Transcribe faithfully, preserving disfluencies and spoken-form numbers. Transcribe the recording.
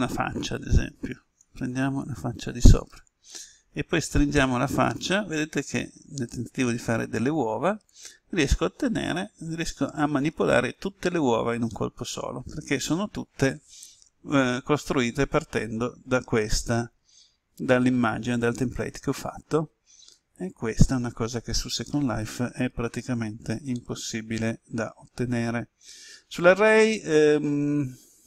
una faccia, ad esempio. Prendiamo la faccia di sopra e poi stringiamo la faccia. Vedete che nel tentativo di fare delle uova riesco a ottenere, riesco a manipolare tutte le uova in un colpo solo, perché sono tutte eh, costruite partendo da questa, dall'immagine, dal template che ho fatto. E questa è una cosa che su Second Life è praticamente impossibile da ottenere. Sull'array ehm,